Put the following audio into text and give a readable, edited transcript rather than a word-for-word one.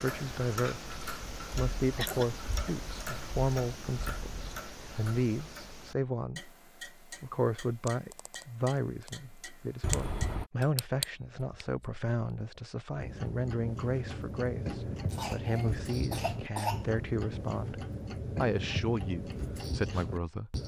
Church is diverse, must be before priests with formal principles, and these, save one, of course would by reason be destroyed. My own affection is not so profound as to suffice in rendering grace for grace, but him who sees can thereto respond. I assure you, said my brother,